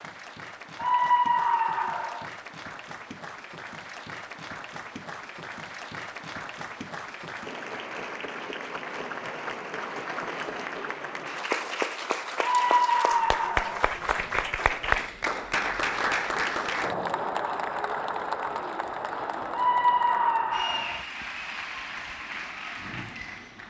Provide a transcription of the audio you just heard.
(no speech)